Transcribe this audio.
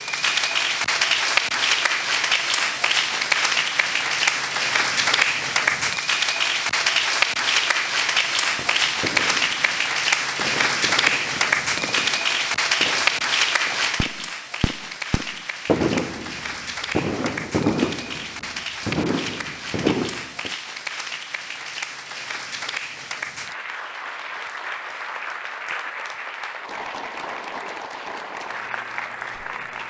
(no speech)